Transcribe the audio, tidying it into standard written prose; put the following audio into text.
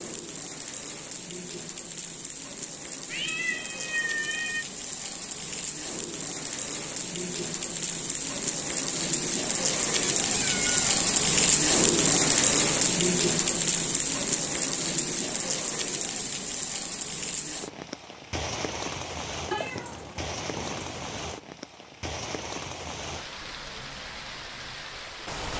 (no speech)